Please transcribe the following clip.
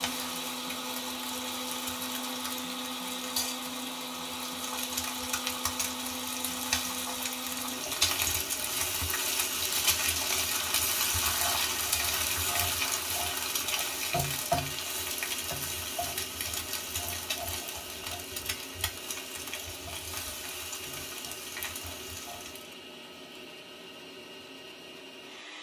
(no speech)